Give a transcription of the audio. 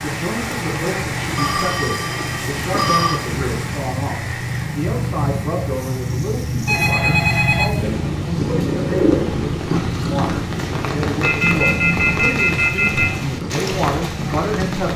The bonus of the bolting should be separated. The sharp end of the ribs fall off. The outside rubbed over with a little piece of wire, pulsing, and push the paper with water. Then with the floor. Water, butter, and pepper.